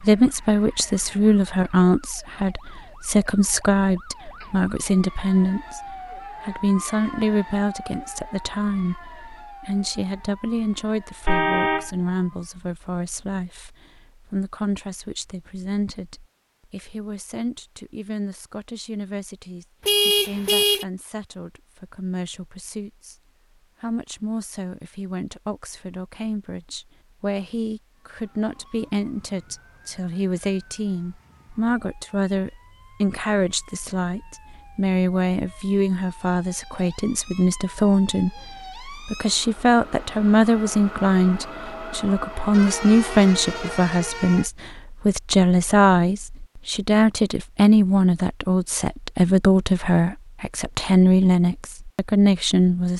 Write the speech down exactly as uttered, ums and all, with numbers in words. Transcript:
limits by which this rule of her aunt's had circumscribed Margaret's independence had been silently rebelled against at the time, and she had doubly enjoyed the free walks and rambles of her forest life, from the contrast which they presented. If he were sent to even the Scottish universities, he came back unsettled for commercial pursuits. How much more so if he went to Oxford or Cambridge, where he could not be entered till he was eighteen. Margaret rather encouraged this light, merry way of viewing her father's acquaintance with Mister Thornton, because she felt that her mother was inclined to look upon this new friendship of her husband's with jealous eyes. She doubted if any one of that old set ever thought of her except Henry Lennox. Her connection was a